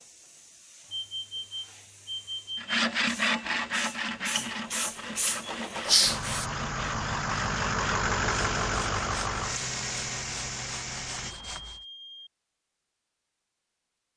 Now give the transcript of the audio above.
(no speech)